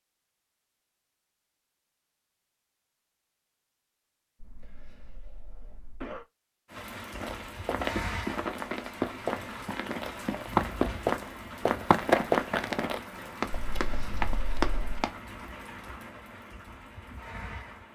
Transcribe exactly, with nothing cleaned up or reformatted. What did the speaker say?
(no speech)